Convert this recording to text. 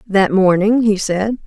That morning, he said,